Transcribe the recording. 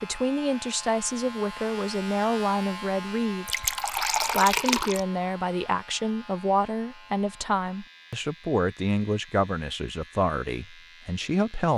Between the interstices of wicker was a narrow line of red reed, blackened here and there by the action of water and of time. To support the English governess's authority, and she upheld